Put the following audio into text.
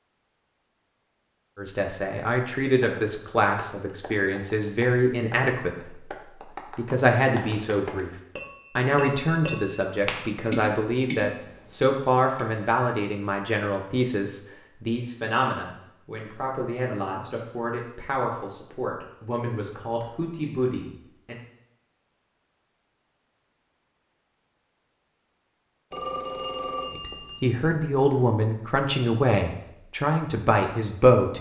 First essay, I treated of this class of experiences very inadequately, because I had to be so brief. I now return to the subject because I believe that, so far from invalidating my general thesis, these phenomena, when properly analyzed, afford powerful support. The woman was called Huti-Budi, and he heard the old woman crunching away, trying to bite his bow